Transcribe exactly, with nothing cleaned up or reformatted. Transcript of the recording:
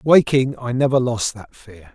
Waking, I never lost that fear.